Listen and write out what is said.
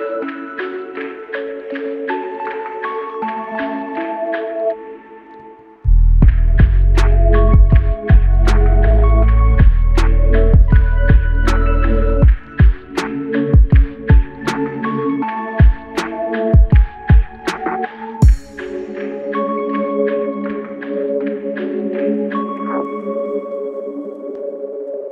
(no speech)